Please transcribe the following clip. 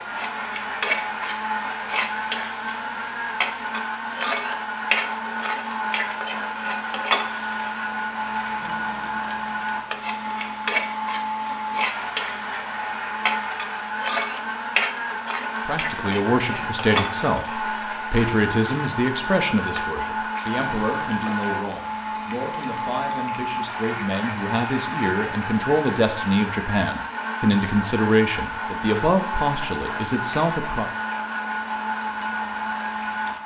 Practically a worship of the state itself. Patriotism is the expression of this worship. The emperor can do no wrong, nor can the 5 ambitious great men who have his ear and control the destiny of Japan taken into consideration that the above postulate is itself a